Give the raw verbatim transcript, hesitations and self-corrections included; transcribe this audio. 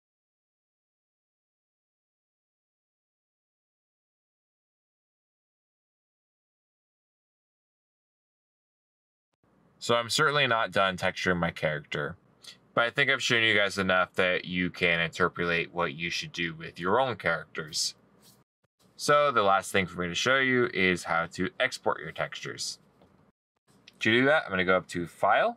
So I'm certainly not done texturing my character, but I think I've shown you guys enough that you can interpolate what you should do with your own characters. So the last thing for me to show you is how to export your textures. To do that, I'm going to go up to File,